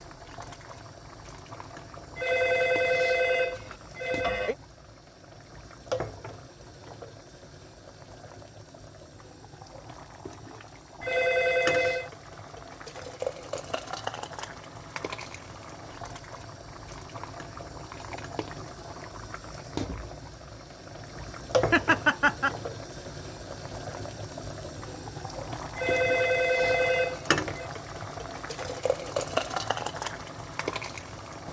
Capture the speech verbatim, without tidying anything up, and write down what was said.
(no speech)